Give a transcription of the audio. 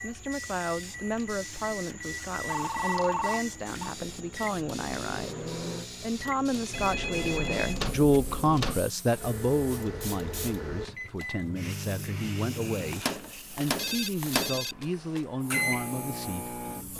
Mr. MacLeod, the Member of Parliament from Scotland, and Lord Lansdowne happened to be calling when I arrived. And Tom and the Scotch lady were there. Joel Compress, that abode with my fingers for 10 minutes after he went away, and seating himself easily on the arm of the seat,